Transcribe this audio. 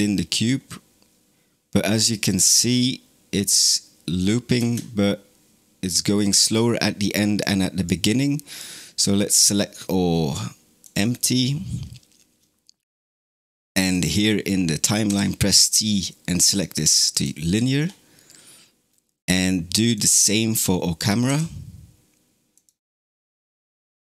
in the cube, but as you can see, it's looping, but it's going slower at the end and at the beginning. So let's select all empty, and here in the timeline press T and select this to linear, and do the same for our camera.